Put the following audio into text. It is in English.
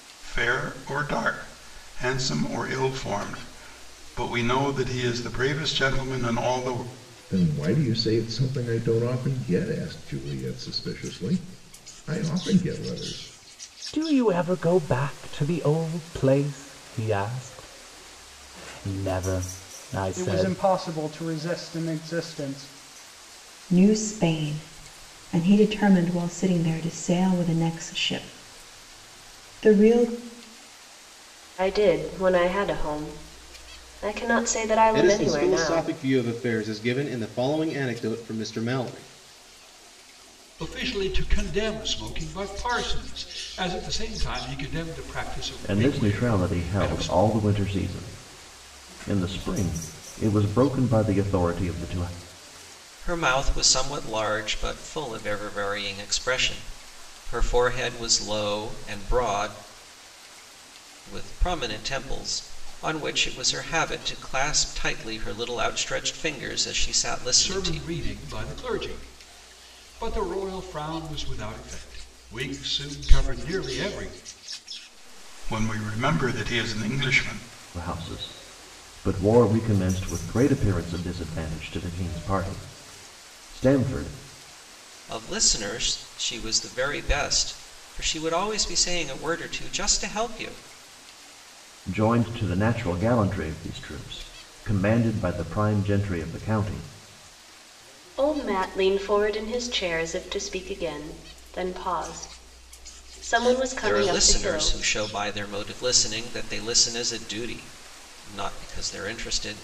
fair or dark, handsome or ill-formed, but we know that he is the bravest gentleman in all the world. Then why do you say it's something I don't often get? Asked Juliet suspiciously. I often get letters. Do you ever go back to the old place? He asked. Never, I said. It was impossible to resist an existence. New Spain, and he determined while sitting there to sail with the next ship. I did, when I had a home. I cannot say that I live anywhere now. Edison's philosophic view of affairs is given in the following anecdote from Mr. Mallory. Officially to condemn smoking by parsons, as at the same time he condemned the practice of... And this neutrality held all the winter season. In the spring, it was broken by the authority of the two. Her mouth was somewhat large, but full of ever-varying expression. Her forehead was low and broad, with prominent temples, on which it was her habit to clasp tightly her little outstretched fingers as she sat listening to reading by the clergy. But the royal frown was without effect. Wigs soon covered nearly every. When we remember that he is an Englishman. Houses. But war recommenced with great appearance of disadvantage to the king's party. Stamford. Of listeners, she was the very best, for she would always be saying a word or two just to help you. Joined to the natural gallantry of these troops, commanded by the prime gentry of the county. Old Matt leaned forward in his chair as if to speak again, then paused. Someone was coming up the hill. There are listeners who show by their mode of listening that they listen as a duty, not because they're interested.